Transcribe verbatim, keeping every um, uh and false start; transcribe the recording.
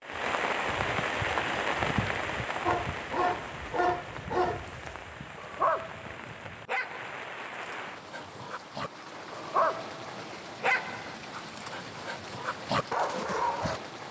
(no speech)